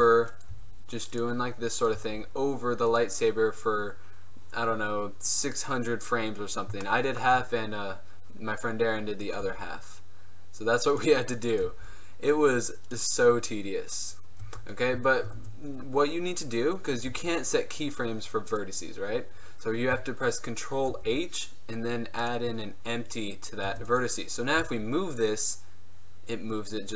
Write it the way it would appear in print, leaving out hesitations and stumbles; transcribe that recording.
just doing like this sort of thing over the lightsaber for, I don't know, 600 frames or something. I did half, and my friend Darren did the other half. So that's what we had to do. It was so tedious. Okay, but what you need to do, because you can't set keyframes for vertices, right? So you have to press Control H and then add in an empty to that vertice. So now if we move this, it moves it just